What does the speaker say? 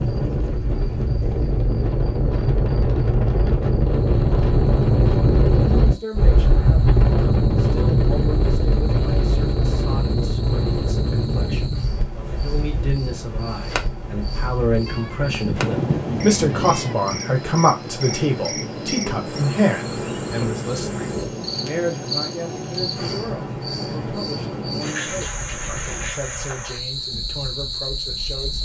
Extermination have still always distinguished by a certain sodden swarthiness of complexion, a filmy dimness of eye, and pallor and compression of lip. Mr. Casaubon had come up to the table, teacup in hand, and was listening. Marriage has not yet entered the world, or published in the morning paper, said Sir James in a tone of reproach that showed